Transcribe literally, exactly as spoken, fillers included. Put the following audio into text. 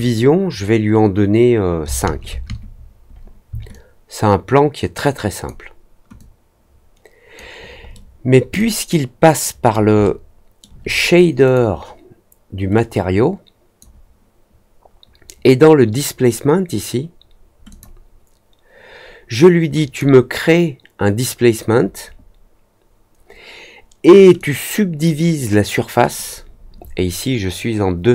Vision, je vais lui en donner euh, cinq. C'est un plan qui est très très simple. Mais puisqu'il passe par le shader du matériau, et dans le displacement ici, je lui dis tu me crées un displacement et tu subdivises la surface, et ici je suis en deux